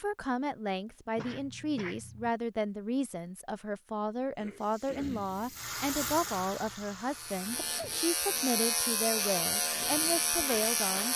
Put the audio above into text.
overcome at length by the entreaties rather than the reasons of her father and father-in-law, and above all of her husband, she submitted to their will, and was prevailed on